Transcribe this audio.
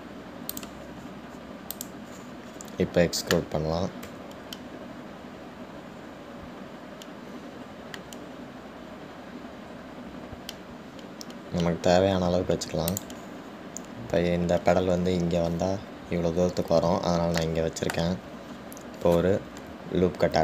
இப்போ எக்ஸ்க்ளூட் பண்ணலாம். நமக்கு தேவையான அளவுக்கு வச்சுக்கலாம். இப்போ இந்த பெடல் வந்து இங்கே வந்தால் இவ்வளோ தூரத்துக்கு வரும், அதனால் நான் இங்கே வச்சுருக்கேன். இப்போ ஒரு லூப் கட்